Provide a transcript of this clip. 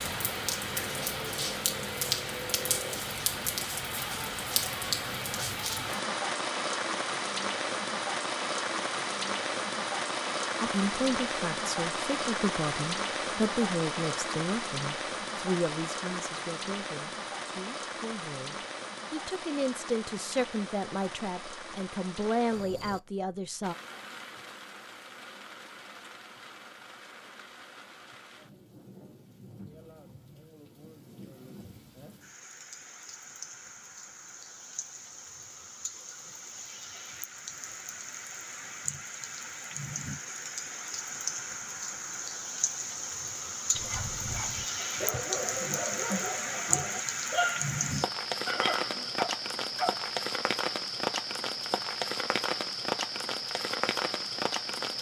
Pointed facts are thick at the bottom, but the hole next to nothing. 3 of these pieces were broken. 2 were whole. He took an instant to circumvent my trap and come blandly out the other side.